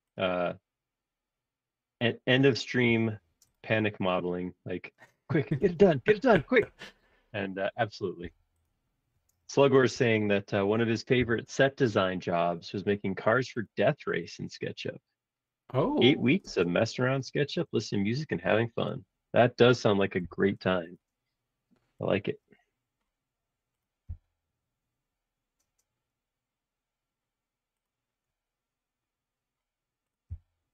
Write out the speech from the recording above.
end of stream panic modeling, like, quick, get it done, quick. And absolutely. Slugor is saying that one of his favorite set design jobs was making cars for Death Race in SketchUp. Oh. 8 weeks of messing around SketchUp, listening to music, and having fun. That does sound like a great time. I like it.